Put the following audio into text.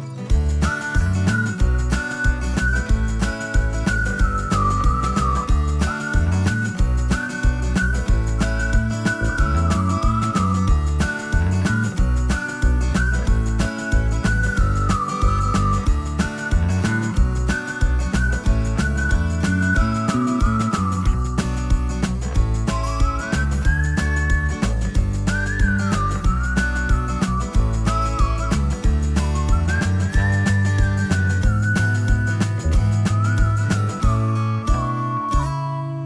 (no speech)